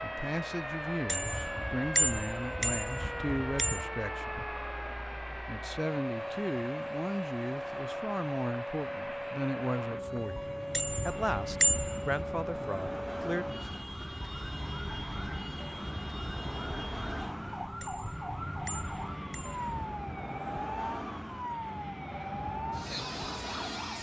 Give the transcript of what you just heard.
The passage of years brings a man at last to retrospection. At 72, one's youth is far more important than it was at 40. At last, Grandfather Frog cleared his throat.